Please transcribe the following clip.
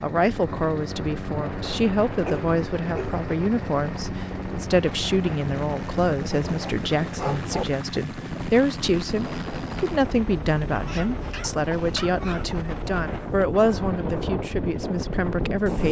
A rifle corps was to be formed. She hoped that the boys would have proper uniforms, instead of shooting in their old clothes, as Mr. Jackson had suggested. There was Jewson. Could nothing be done about him? This letter, which he ought not to have done, for it was one of the few tributes Miss Pembroke ever paid